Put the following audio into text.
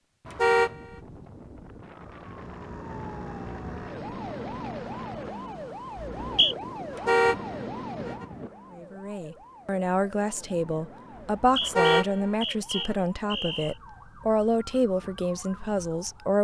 Or an hourglass table, a box lounge on the mattress to put on top of it, or a low table for games and puzzles, or a